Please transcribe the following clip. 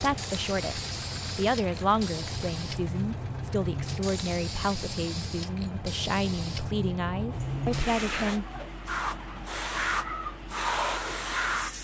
That's the shortest. The other is longer," explained Susan, still the extraordinary, palpitating Susan, with the shining, pleading eyes. "I threaded him."